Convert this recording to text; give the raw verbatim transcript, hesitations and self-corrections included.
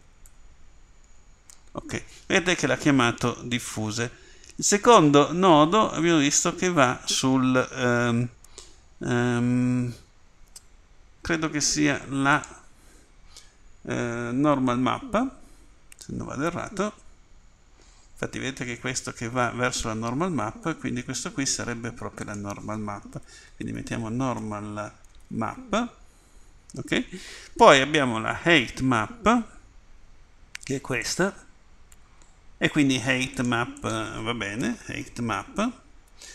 Ok, vedete che l'ha chiamato diffuse. Il secondo nodo abbiamo visto che va sul um, um, credo che sia la uh, normal map, se non vado errato. Infatti vedete che questo che va verso la normal map, quindi questo qui sarebbe proprio la normal map, quindi mettiamo normal map, ok? Poi abbiamo la height map, che è questa, e quindi height map va bene, height map.